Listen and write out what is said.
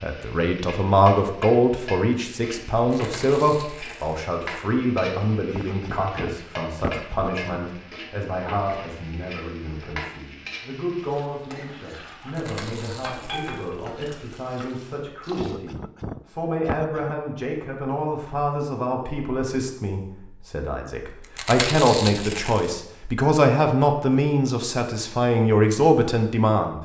At the rate of a mark of gold for each 6 pounds of silver, thou shalt free thy unbelieving carcass from such punishment as thy heart has never even conceived. The good God of nature never made a heart capable of exercising such cruelty. So may Abraham, Jacob, and all the fathers of our people assist me, said Isaac. I cannot make the choice, because I have not the means of satisfying your exorbitant demand.